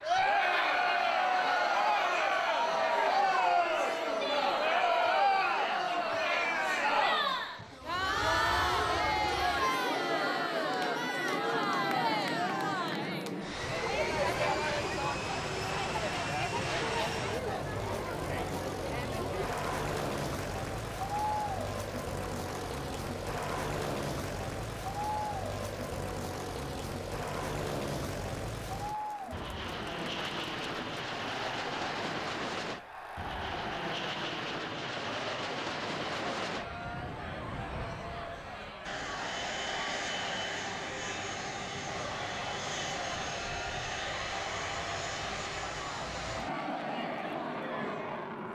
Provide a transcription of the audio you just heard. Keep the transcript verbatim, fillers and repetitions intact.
(no speech)